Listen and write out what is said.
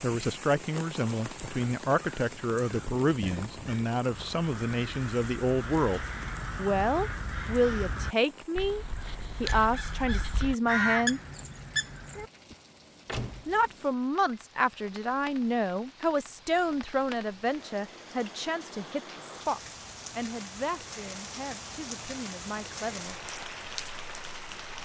There was a striking resemblance between the architecture of the Peruvians and that of some of the nations of the Old World. Well, will you take me? He asked, trying to seize my hand. Not for months after did I know how a stone thrown at a venture had chanced to hit the spot, and had vastly enhanced his opinion of my cleverness.